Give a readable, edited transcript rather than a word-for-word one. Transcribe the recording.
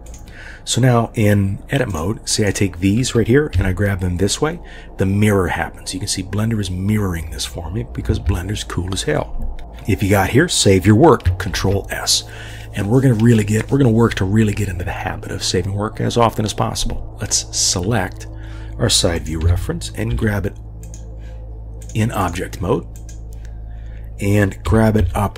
So now in edit mode, say I take these right here and I grab them this way, the mirror happens. You can see Blender is mirroring this for me because Blender's cool as hell. If you got here, save your work, Control S. And we're going to work to really get into the habit of saving work as often as possible. Let's select our side view reference and grab it in object mode and grab it up